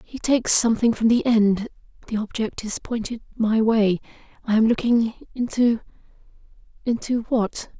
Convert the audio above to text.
He takes something from the end. The object is pointed my way. I am looking into what?